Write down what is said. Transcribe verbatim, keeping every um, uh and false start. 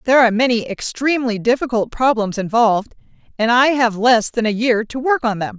There are many extremely difficult problems involved, and I have less than a year to work on them.